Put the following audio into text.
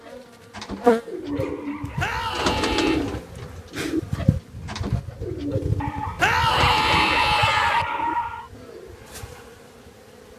(no speech)